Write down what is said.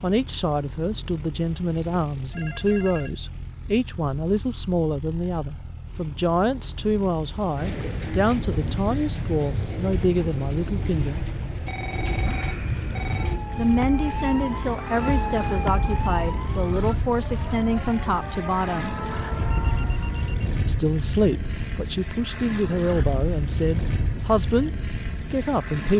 On each side of her stood the gentlemen-at-arms in 2 rows, each one a little smaller than the other, from giants 2 miles high down to the tiniest dwarf no bigger than my little finger. The men descended till every step was occupied, the little force extending from top to bottom. Still asleep, but she pushed in with her elbow and said, "Husband, get up and peel